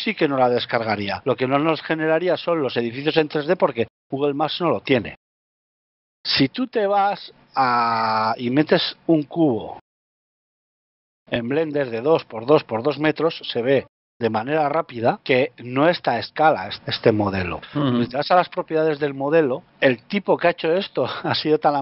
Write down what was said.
sí que no la descargaría. Lo que no nos generaría son los edificios en 3D porque Google Maps no lo tiene. Si tú te vas y metes un cubo en Blender de 2 por 2 por 2 metros, se ve de manera rápida que no está a escala este modelo. Si te vas a las propiedades del modelo, el tipo que ha hecho esto ha sido tan